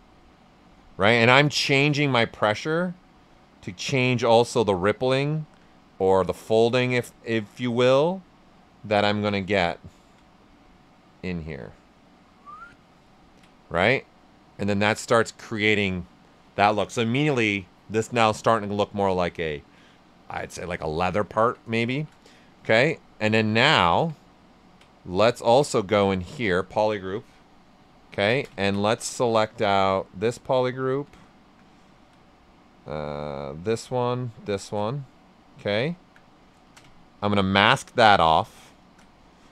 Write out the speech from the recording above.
right? And I'm changing my pressure to change also the rippling or the folding, if you will, that I'm going to get in here, right? And then that starts creating that look. So immediately, this now starting to look more like a, I'd say like a leather part maybe, okay? And then now, let's also go in here, polygroup, okay? And let's select out this polygroup, this one, okay? I'm gonna mask that off.